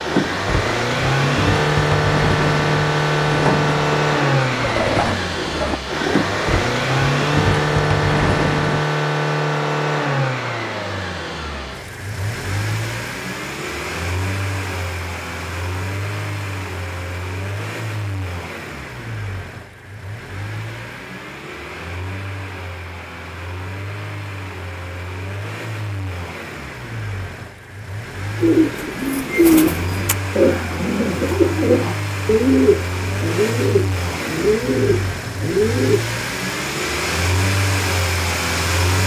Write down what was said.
(no speech)